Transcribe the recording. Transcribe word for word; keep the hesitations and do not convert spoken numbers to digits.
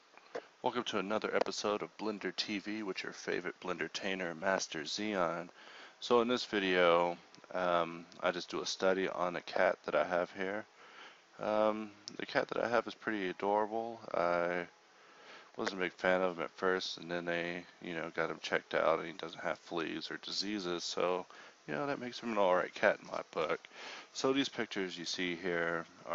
Welcome to another episode of Blender T V with your favorite Blendertainer, Master Xeon. So in this video, um, I just do a study on a cat that I have here. Um, the cat that I have is pretty adorable. I wasn't a big fan of him at first, and then they, you know, got him checked out, and he doesn't have fleas or diseases. So, you know, that makes him an alright cat in my book. So these pictures you see here